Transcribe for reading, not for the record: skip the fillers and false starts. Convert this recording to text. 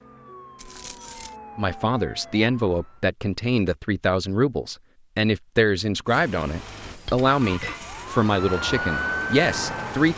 My father's, the envelope that contained the 3,000 rubles. And if there's inscribed on it, allow me, for my little chicken. Yes, 3,000.